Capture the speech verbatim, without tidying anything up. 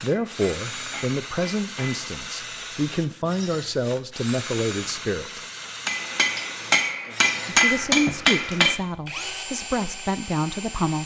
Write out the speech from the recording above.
Therefore, in the present instance, we confined ourselves to methylated spirit. He was sitting stooped in the saddle, his breast bent down to the pommel,